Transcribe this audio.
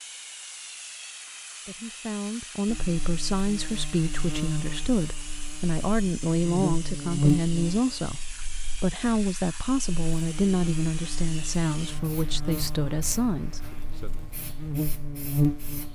But he found on the paper signs for speech which he understood, and I ardently longed to comprehend these also. But how was that possible when I did not even understand the sounds for which they stood as signs?